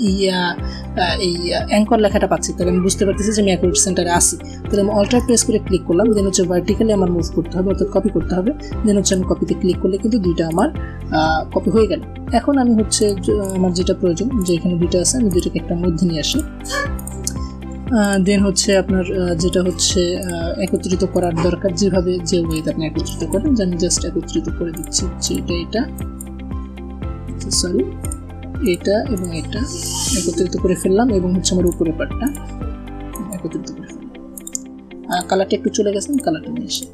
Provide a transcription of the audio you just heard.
Anchor লেখাটা পাচ্ছি, তাহলে আমি বুঝতে পারতেছি যে আমি অ্যাকুরেট সেন্টারে আসি। তাহলে আমি অল্টার প্রেস করে ক্লিক করলাম, দেন হচ্ছে ভার্টিক্যালি আমার মুভ করতে হবে, অর্থাৎ কপি করতে হবে। দেন হচ্ছে আমি কপিতে ক্লিক করলে কিন্তু দুইটা আমার কপি হয়ে গেল। এখন আমি হচ্ছে আমার যেটা প্রয়োজন, যে এখানে দুইটা আছে, আমি দুইটাকে একটা মধ্যে নিয়ে আসি। দেন হচ্ছে আপনার যেটা হচ্ছে একত্রিত করার দরকার, যেভাবে যে ওয়েতে আপনি একত্রিত করেন, যে আমি জাস্ট একত্রিত করে দিচ্ছি হচ্ছে এটা সরি এটা এবং এটা একত্রিত করে ফেললাম, এবং হচ্ছে আমার উপরের পার্টটা একত্রিত করে ফেললাম। কালারটা একটু চলে গেছে, কালারটা নিয়ে আসি।